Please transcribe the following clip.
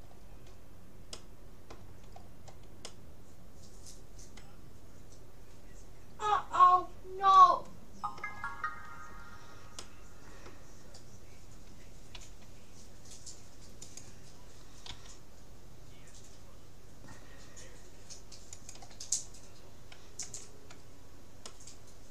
Uh-oh, no.